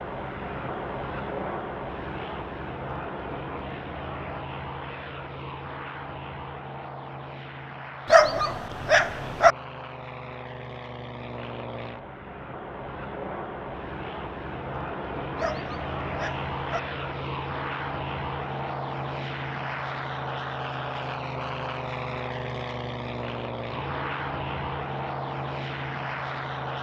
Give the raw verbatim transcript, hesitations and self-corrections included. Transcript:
(no speech)